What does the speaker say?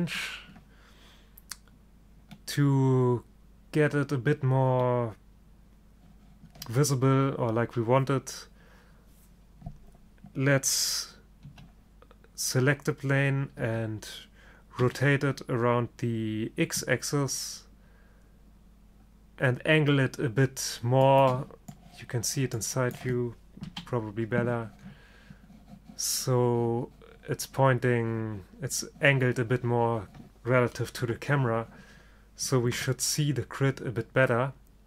to get it a bit more visible, or like we want it. Let's select the plane and rotate it around the x-axis and angle it a bit more. You can see it in side view probably better. So it's angled a bit more relative to the camera, so we should see the grid a bit better.